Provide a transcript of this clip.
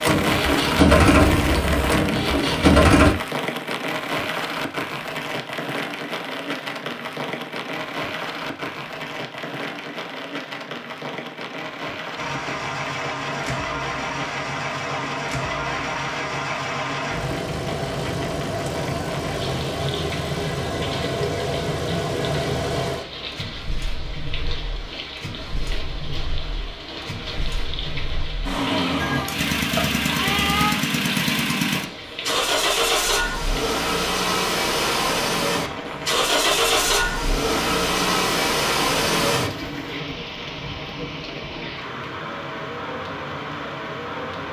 (no speech)